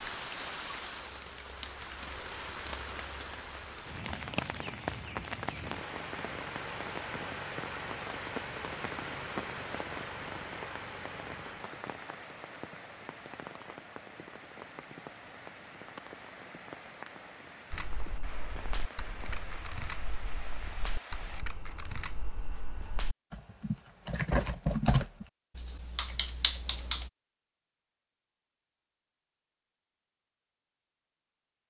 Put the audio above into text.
(no speech)